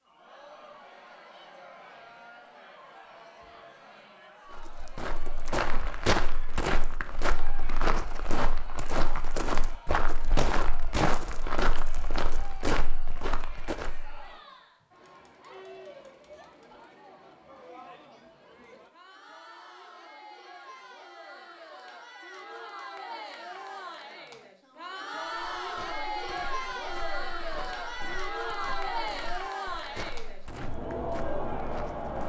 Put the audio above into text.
(no speech)